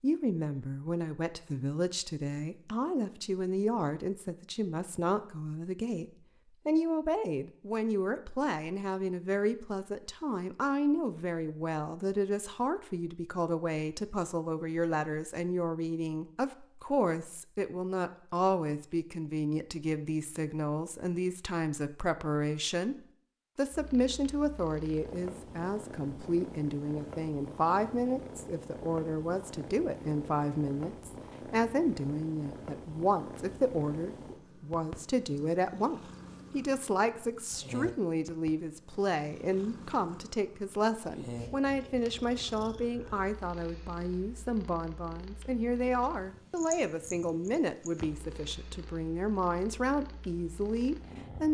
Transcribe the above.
You remember when I went to the village today, I left you in the yard and said that you must not go over the gate. And you obeyed. When you were at play and having a very pleasant time, I know very well that it is hard for you to be called away to puzzle over your letters and your reading. Of course, it will not always be convenient to give these signals and these times of preparation. The submission to authority is as complete in doing a thing in 5 minutes, if the order was to do it in 5 minutes, as in doing it at once, if the order was to do it at once. He dislikes extremely to leave his play and come to take his lesson. When I had finished my shopping, I thought I would buy you some bonbons, and here they are. The delay of a single minute would be sufficient to bring their minds round easily, and